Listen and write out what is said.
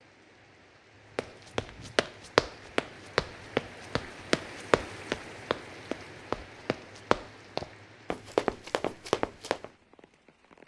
(no speech)